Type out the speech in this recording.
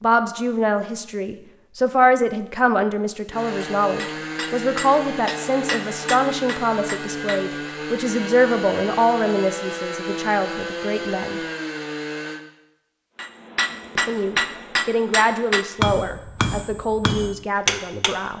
Bob's juvenile history, so far as it had come under Mr. Tulliver's knowledge, was recalled with that sense of astonishing promise it displayed, which is observable in all reminiscences of the childhood of great men. Continued, getting gradually slower as the cold dews gathered on the brow.